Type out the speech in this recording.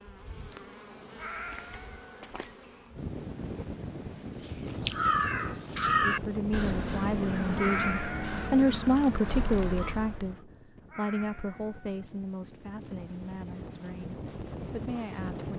Her demeanor was lively and engaging, and her smile particularly attractive, lighting up her whole face in the most fascinating manner. "But may I ask